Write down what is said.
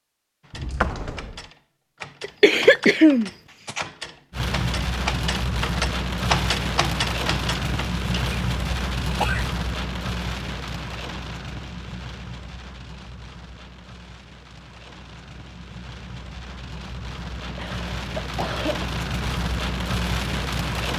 (no speech)